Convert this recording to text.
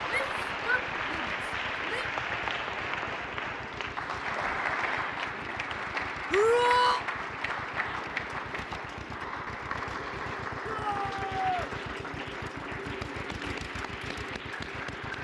(no speech)